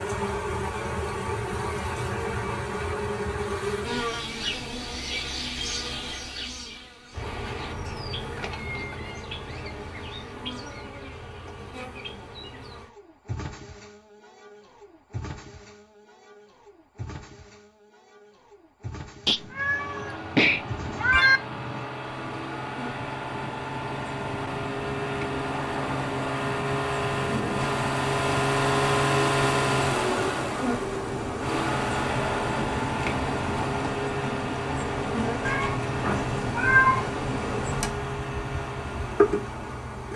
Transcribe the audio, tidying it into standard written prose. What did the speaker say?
(no speech)